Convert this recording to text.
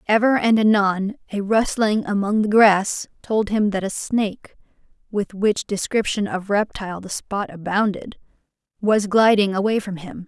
Ever and anon, a rustling among the grass told him that a snake, with which description of reptile the spot abounded, was gliding away from him.